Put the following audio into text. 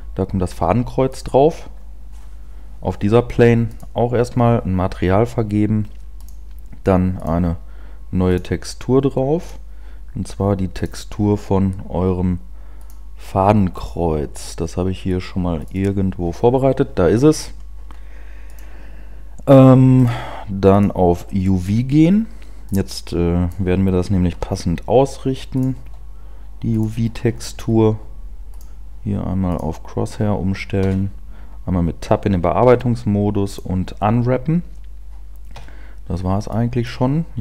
Da kommt das Fadenkreuz drauf. Auf dieser Plane auch erstmal ein Material vergeben, dann eine neue Textur drauf, und zwar die Textur von eurem Fadenkreuz. Das habe ich hier schon mal irgendwo vorbereitet, da ist es. Dann auf UV gehen. Jetzt werden wir das nämlich passend ausrichten, die UV-Textur. Hier einmal auf Crosshair umstellen, einmal mit Tab in den Bearbeitungsmodus und unwrappen. Das war es eigentlich schon.